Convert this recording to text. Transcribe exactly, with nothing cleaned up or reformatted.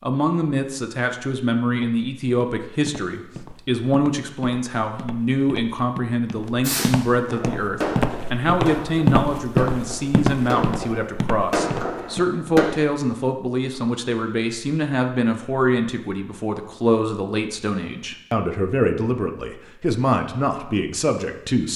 Among the myths attached to his memory in the Ethiopic history is one which explains how he knew and comprehended the length and breadth of the earth, and how he obtained knowledge regarding the seas and mountains he would have to cross. Certain folk tales and the folk beliefs on which they were based seem to have been of hoary antiquity before the close of the late Stone Age. Founded her very deliberately, his mind not being subject to